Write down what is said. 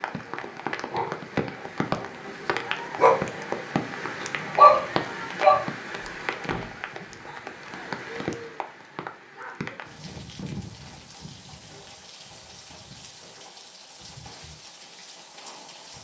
(no speech)